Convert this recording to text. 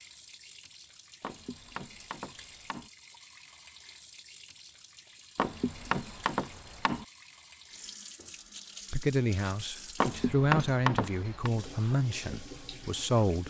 Piccadilly House, which throughout our interview he called a mansion, was sold